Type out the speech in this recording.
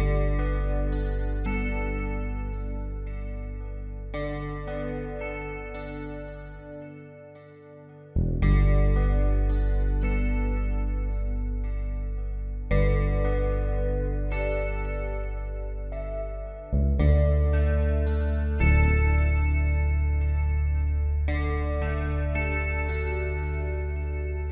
(no speech)